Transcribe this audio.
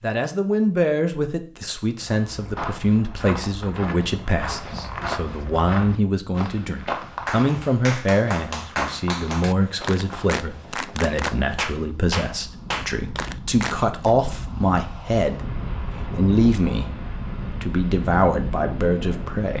that as the wind bears with it the sweet scents of the perfumed places over which it passes, so the wine he was going to drink, coming from her fair hands, received a more exquisite flavor than it naturally possessed. Tree. To cut off my head and leave me to be devoured by birds of prey.